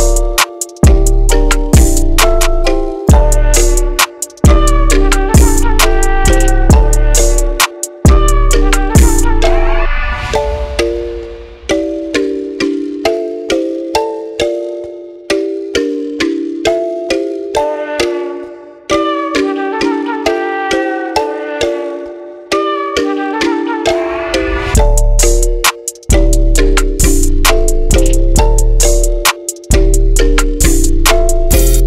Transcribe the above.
(no speech)